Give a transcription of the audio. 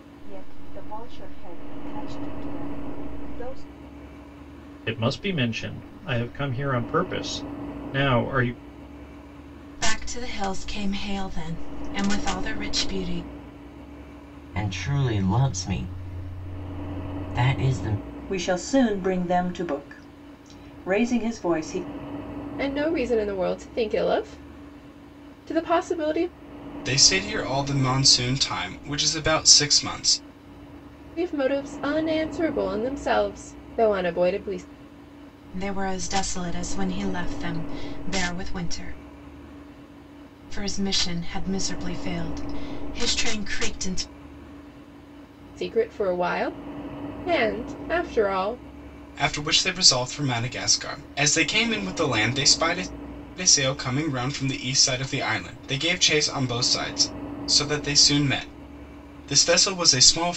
Yet the vulture had attached to those. It must be mentioned. I have come here on purpose. Now, are you... Back to the hills came Hale then, and with all their rich beauty. And truly loves me. That is the... We shall soon bring them to book. Raising his voice, he... And no reason in the world to think ill of. To the possibility... They stayed here all the monsoon time, which is about 6 months. We have motives unanswerable in themselves, though unavoidably. They were as desolate as when he left them, bare with winter. For his mission had miserably failed. His train creaked into... secret for a while, and, after all... After which they resolved for Madagascar. As they came in with the land, they spied a sail coming round from the east side of the island. They gave chase on both sides, so that they soon met. This vessel was a small